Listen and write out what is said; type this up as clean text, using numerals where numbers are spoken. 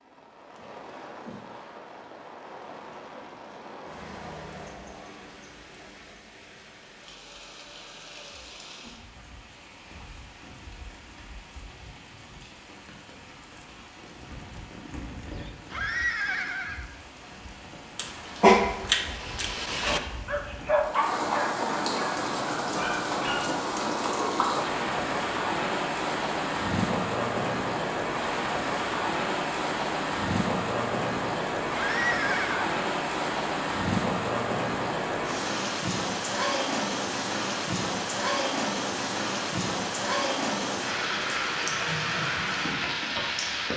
(no speech)